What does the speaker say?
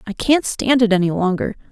I can't stand it any longer.